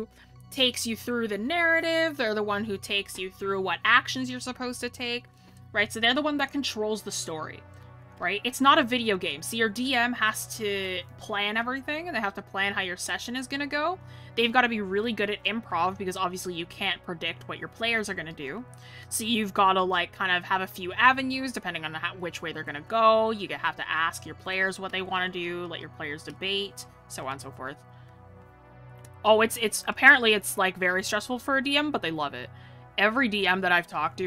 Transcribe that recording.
takes you through the narrative. They're the one who takes you through what actions you're supposed to take, right? So they're the one that controls the story, right? It's not a video game. So your DM has to plan everything, and they have to plan how your session is going to go. They've got to be really good at improv, because obviously you can't predict what your players are going to do. So you've got to, like, kind of have a few avenues depending on which way they're going to go. You have to ask your players what they want to do, let your players debate, so on and so forth. Oh, apparently it's, like, very stressful for a DM, but they love it. Every DM that I've talked to